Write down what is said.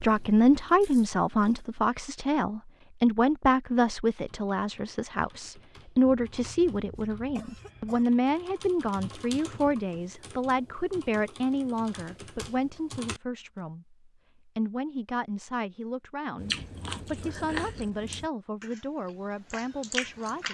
Draken then tied himself onto the fox's tail, and went back thus with it to Lazarus's house, in order to see what it would arrange. When the man had been gone 3 or 4 days, the lad couldn't bear it any longer, but went into the first room. And when he got inside, he looked round, but he saw nothing but a shelf over the door where a bramble bush rotted.